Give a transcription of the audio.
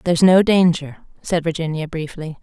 "There's no danger," said Virginia briefly.